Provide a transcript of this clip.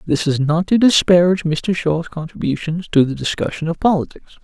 This is not to disparage Mr. Shaw's contributions to the discussion of politics.